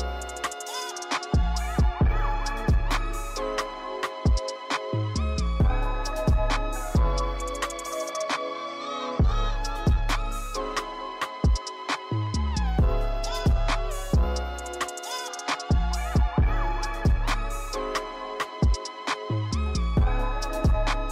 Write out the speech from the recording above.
(no speech)